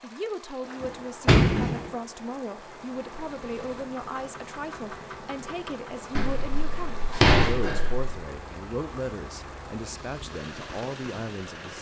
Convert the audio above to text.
If you were told you were to receive Permafrost tomorrow, you would probably open your eyes a trifle and take it as you would a new cat. The birds forthright and wrote letters and dispatched them to all the islands of the